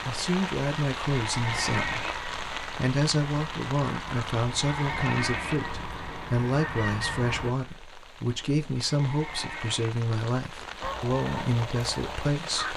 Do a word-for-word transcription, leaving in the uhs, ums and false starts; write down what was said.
I soon dried my clothes in the sun, and as I walked along I found several kinds of fruit, and likewise fresh water, which gave me some hopes of preserving my life, alone in a desolate place,